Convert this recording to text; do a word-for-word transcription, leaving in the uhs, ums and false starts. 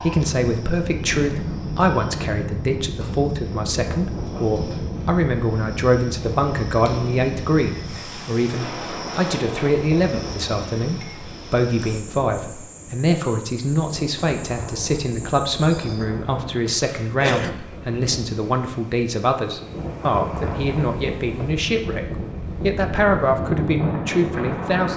He can say with perfect truth, "I once carried the ditch at the fourth with my second," or "I remember when I drove into the bunker guarding the eighth green," or even "I did a three at the eleventh this afternoon," bogey being five, and therefore it is not his fate to have to sit in the club smoking room after his second round and listen to the wonderful deeds of others. Ah, that he had not yet been in a shipwreck! Yet that paragraph could have been truthfully thousands